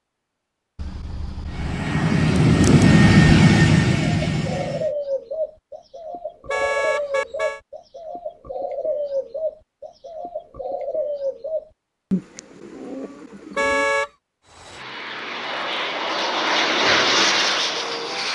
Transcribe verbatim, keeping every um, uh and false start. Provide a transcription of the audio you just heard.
(no speech)